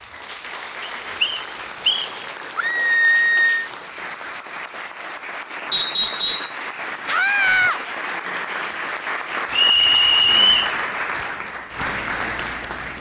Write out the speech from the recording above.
(no speech)